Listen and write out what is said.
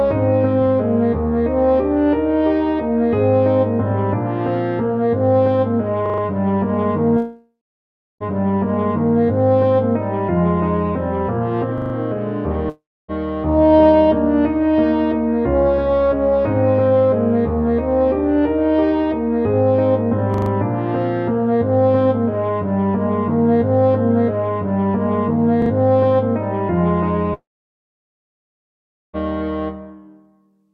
(no speech)